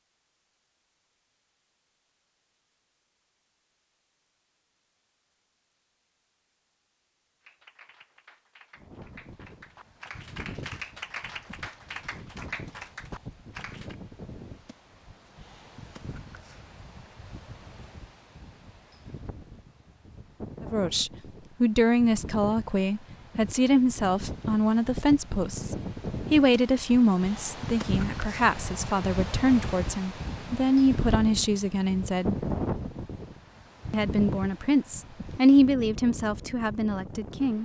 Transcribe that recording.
Roche, who during this colloquy had seated himself on one of the fence posts. He waited a few moments, thinking that perhaps his father would turn towards him. Then he put on his shoes again and said, he had been born a prince, and he believed himself to have been elected king.